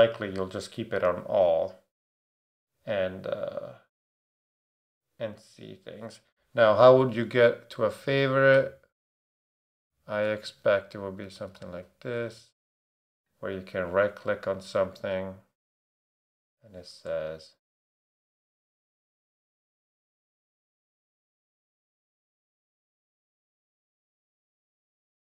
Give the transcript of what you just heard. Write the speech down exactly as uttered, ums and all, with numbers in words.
likely you'll just keep it on all and uh, and see things. Now, how would you get to a favorite? I expect it will be something like this, where you can right click on something and it says